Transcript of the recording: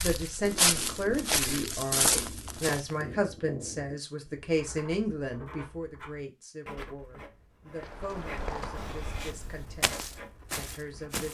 The dissenting clergy are, as my husband says, was the case in England before the Great Civil War, the fomenters of this discontent, centers of this